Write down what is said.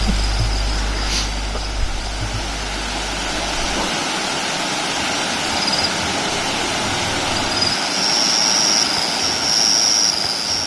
(no speech)